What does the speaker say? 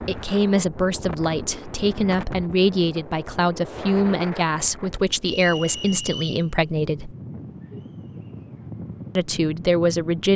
It came as a burst of light, taken up and radiated by clouds of fume and gas with which the air was instantly impregnated. There was a rigidity